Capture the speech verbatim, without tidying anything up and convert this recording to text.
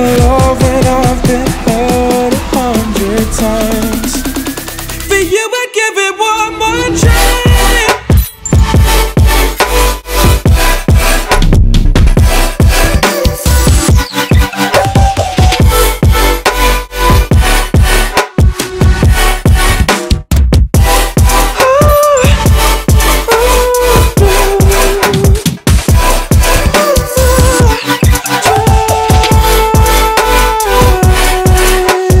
love when I've been hurt a hundred times. For you I give it one more try.